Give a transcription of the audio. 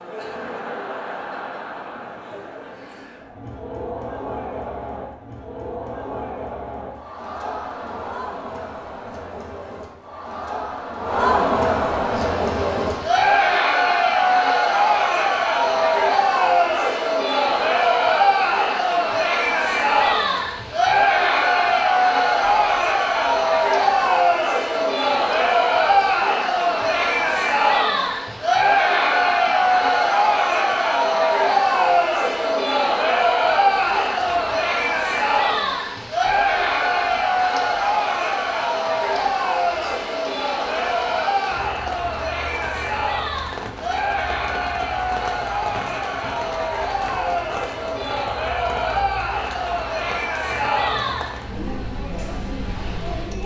(no speech)